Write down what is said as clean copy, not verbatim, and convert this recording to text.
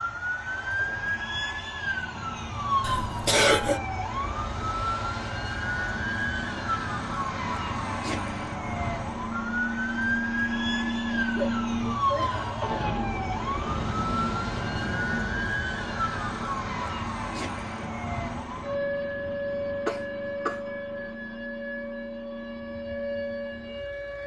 (no speech)